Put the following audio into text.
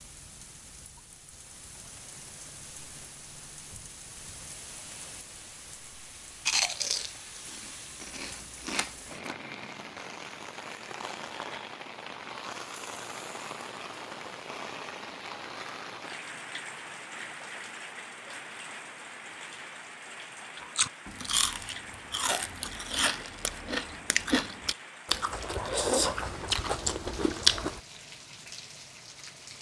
(no speech)